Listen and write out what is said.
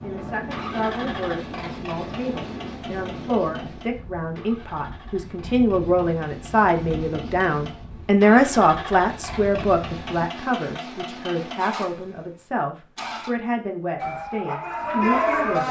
In the second starboard berth is a small table, and on the floor a thick round ink-pot, whose continual rolling on its side made me look down, and there I saw a flat square book with black covers, which curved half open of itself, for it had been wet and stained. Beneath this lid